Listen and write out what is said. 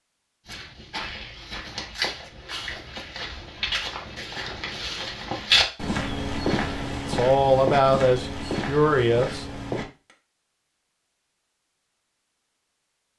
It's all about as curious